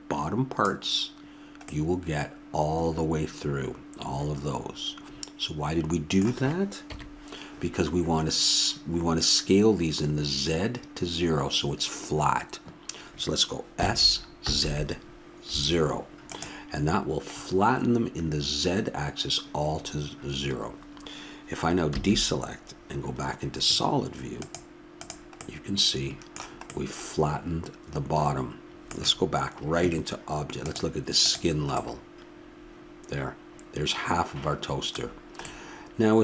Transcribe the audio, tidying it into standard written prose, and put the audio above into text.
bottom parts you will get all the way through, all of those. So why did we do that? Because we want to scale these in the Z to 0 so it's flat. So let's go S, Z, 0. And that will flatten them in the Z axis all to 0. If I now deselect and go back into solid view, you can see we've flattened the bottom. Let's go back right into object. Let's look at the skin level. There's half of our toaster. Now